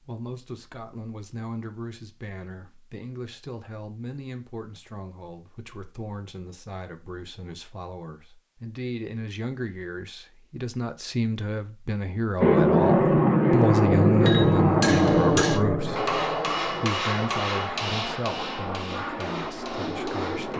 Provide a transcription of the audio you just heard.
while most of Scotland was now under Bruce's banner, the English still held many important strongholds which were thorns in the side of Bruce and his followers. Indeed, in his younger years, he does not seem to have been a hero at all. He was a young nobleman named Robert Bruce, whose grandfather had himself been on the Scottish throne.